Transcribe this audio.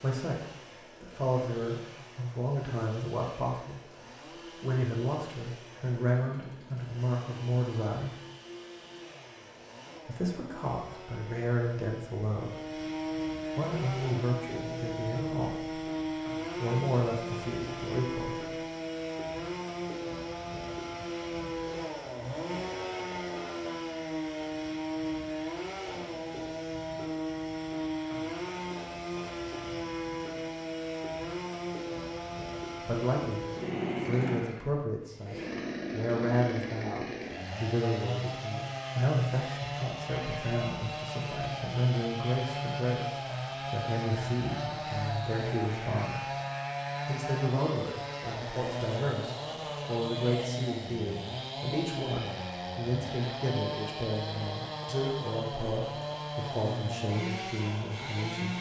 My sight, that followed her as long a time as it was possible, when it had lost her, turned round under the mark of more desire. If this were caused by rare and dense alone, what only virtue did we recall? One more left to see before we close. But lightning, fleeing its appropriate sight, ne'er ran with bound, revealing more between, without affection not so profound as to suffice in rendering grace for grace, that men receive and thereto respond. Hence they move onward, like reports diverse, o'er the great sea of being, and each one an instinct given which bears on, to or of poet, if fall from shame, dream, inclination.